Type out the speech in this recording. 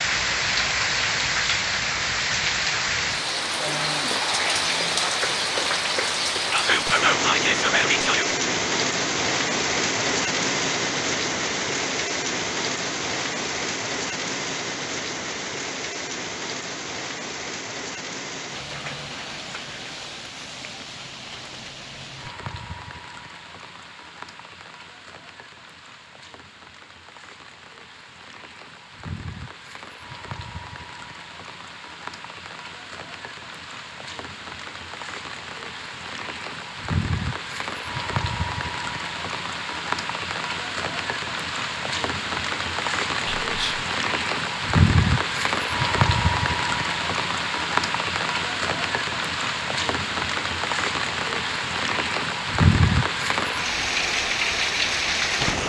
(no speech)